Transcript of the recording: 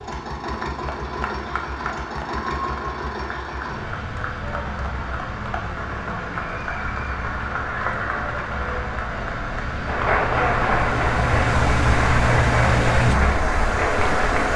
(no speech)